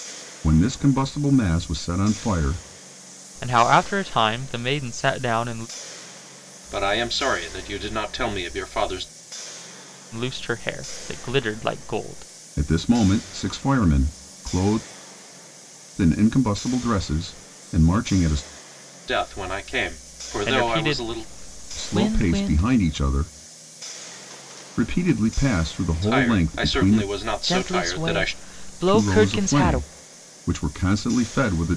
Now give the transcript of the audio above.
when this combustible mass was set on fire, and how after a time the maiden sat down and But I am sorry that you did not tell me of your father's loosed her hair that glittered like gold. At this moment 6 firemen, clothed in incombustible dresses and marching at his death when I came, for though I was a little slow-paced behind each other, repeatedly passed through the whole length I certainly was not so tired that I blow Kurtgen's hat, which were constantly fed with a